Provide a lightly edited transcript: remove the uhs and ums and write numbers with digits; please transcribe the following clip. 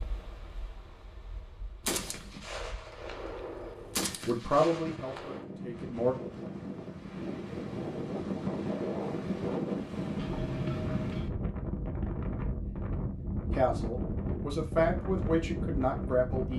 Would probably help her take it more. Castle was a fact with which it could not grapple